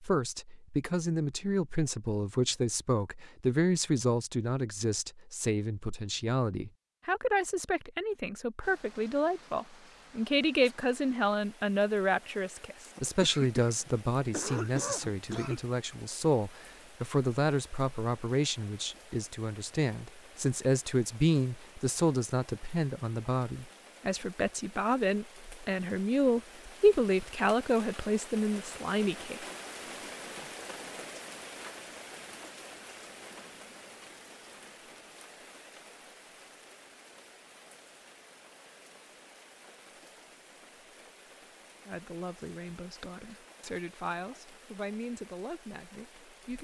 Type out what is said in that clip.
First, because in the material principle of which they spoke, the various results do not exist save in potentiality. How could I suspect anything so perfectly delightful? And Katie gave Cousin Helen another rapturous kiss. Especially does the body seem necessary to the intellectual soul, for the latter's proper operation, which is to understand, since as to its being, the soul does not depend on the body. As for Betsy Bobbin and her mule, he believed Calico had placed them in the slimy cave. The lovely Rainbow's Daughter. Inserted files, or by means of the love magnet,